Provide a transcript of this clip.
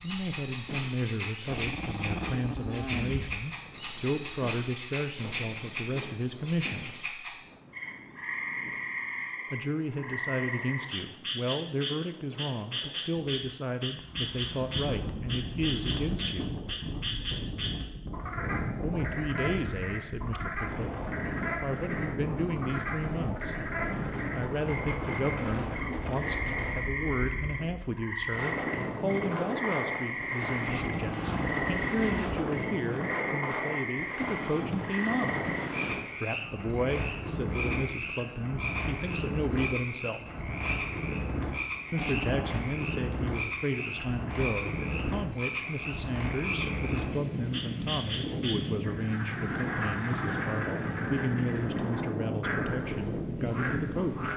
He may have in some measure recovered from that trance of admiration. Job Trotter discharged himself of the rest of his commission. A jury had decided against you. Well, their verdict is wrong, but still they decided as they thought right, and it is against you. Only 3 days, eh? Said Mr. Pickwick. Why, what have you been doing these 3 months? I rather think the governor wants me to have a word and a half with you, sir. Call it in Boswell Street, resumed Mr. Jackson, and hearing that you were here from the Slavey, took a coach and came up. Drat the boy, said little Mrs. Clubkins, he thinks of nobody but himself. Mr. Jackson then said he was afraid it was time to go, upon which Mrs. Sanders, Mrs. Clubkins, and Tommy, who it was arranged should accompany Mrs. Bardell, leaving the others to Mr. Rattle's protection, got into the coach.